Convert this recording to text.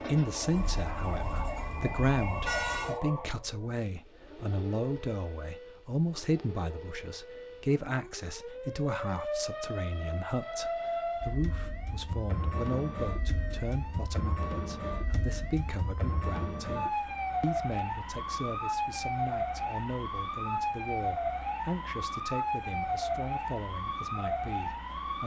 In the centre, however, the ground had been cut away, and a low doorway, almost hidden by the bushes, gave access into a half-subterranean hut. The roof was formed of an old boat turned bottom upwards, and this had been covered with brown turf. These men would take service with some knight or noble going to the war, anxious to take with him as strong a following as might be,